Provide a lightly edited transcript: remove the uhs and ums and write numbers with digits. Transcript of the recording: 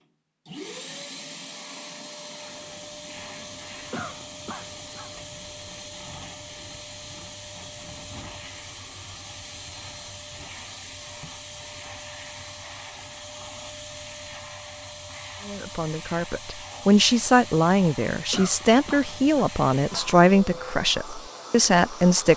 Upon the carpet. When she saw it lying there, she stamped her heel upon it, striving to crush it. She sat and stared